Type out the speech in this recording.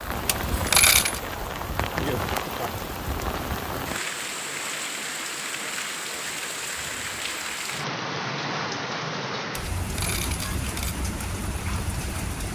(no speech)